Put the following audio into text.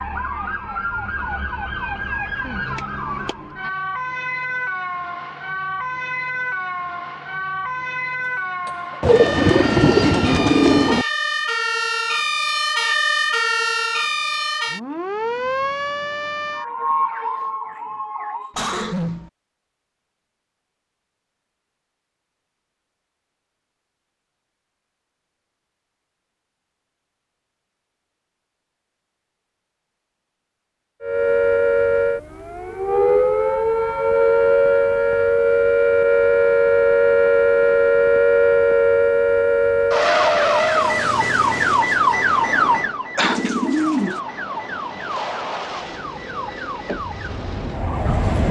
(no speech)